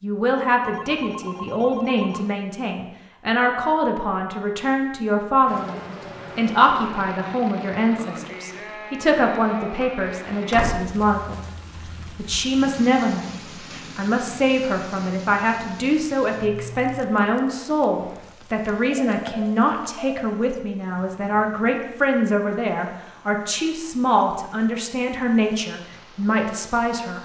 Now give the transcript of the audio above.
You will have the dignity of the old name to maintain, and are called upon to return to your fatherland and occupy the home of your ancestors." He took up one of the papers and adjusted his monocle. "But she must never know. I must save her from it if I have to do so at the expense of my own soul. That the reason I cannot take her with me now is that our great friends over there are too small to understand her nature and might despise her.